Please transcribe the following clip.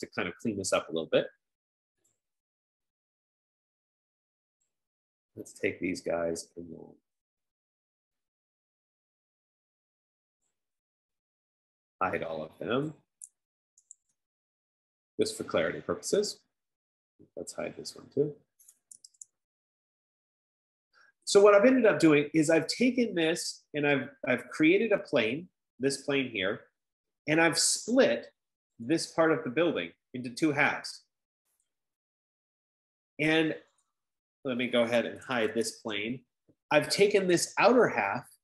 to kind of clean this up a little bit. Let's take these guys and we'll hide all of them, just for clarity purposes. Let's hide this one too. So what I've ended up doing is I've taken this and I've created a plane, this plane here, and I've split this part of the building into two halves. And let me go ahead and hide this plane. I've taken this outer half